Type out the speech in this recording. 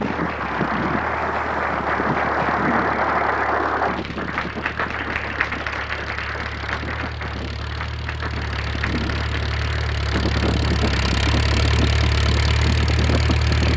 (no speech)